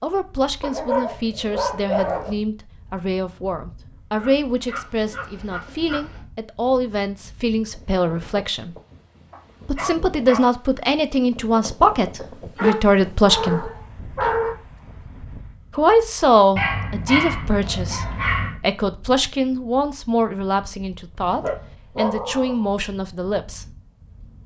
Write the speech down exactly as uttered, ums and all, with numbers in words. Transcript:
Over Plushkin's wooden features there had gleamed a ray of warmth, a ray which expressed, if not feeling, at all events feeling's pale reflection. "But sympathy does not put anything into one's pocket," retorted Plushkin. "Quite so, a deed of purchase," echoed Plushkin, once more relapsing into thought and the chewing motion of the lips.